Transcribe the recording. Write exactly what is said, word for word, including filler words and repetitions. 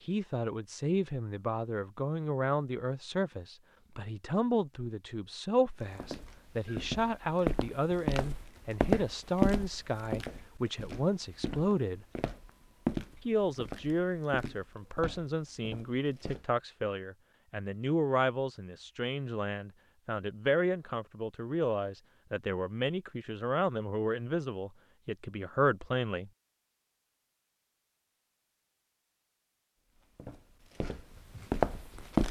He thought it would save him the bother of going around the Earth's surface, but he tumbled through the tube so fast that he shot out at the other end and hit a star in the sky, which at once exploded. Peals of jeering laughter from persons unseen greeted Tik-Tok's failure, and the new arrivals in this strange land found it very uncomfortable to realize that there were many creatures around them who were invisible, yet could be heard plainly.